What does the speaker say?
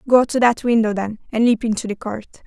Go to that window then and leap into the cart.